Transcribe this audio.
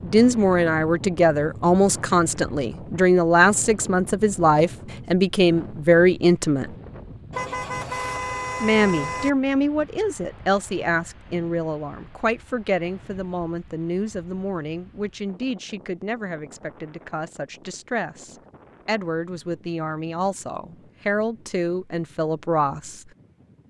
Dinsmore and I were together almost constantly during the last 6 months of his life and became very intimate. "Mammy, dear Mammy, what is it?" Elsie asked in real alarm, quite forgetting for the moment the news of the morning, which indeed she could never have expected to cause such distress. Edward was with the army also, Harold too, and Philip Ross.